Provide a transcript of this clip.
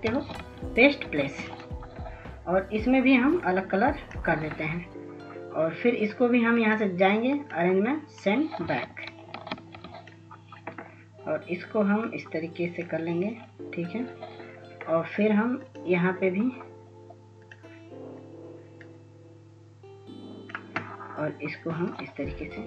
हो paste place, और इसमें भी हम अलग कलर कर देते हैं। और फिर इसको भी हम यहाँ से जाएंगे अरेंज में, सेंड बैक, और इसको हम इस तरीके से कर लेंगे, ठीक है। और फिर हम यहाँ पे भी, और इसको हम इस तरीके से